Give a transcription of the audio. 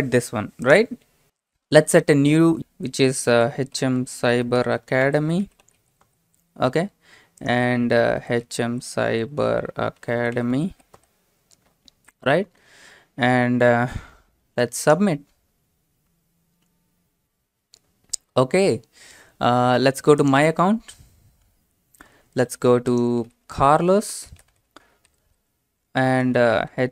this one, right? Let's set a new, which is HM Cyber Academy. Okay, and HM Cyber Academy, right? And let's submit. Okay, let's go to my account. Let's go to Carlos and